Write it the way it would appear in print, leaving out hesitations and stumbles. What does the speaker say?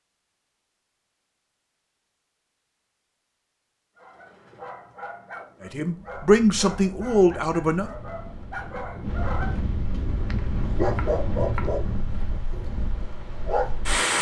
Let him bring something old out of another.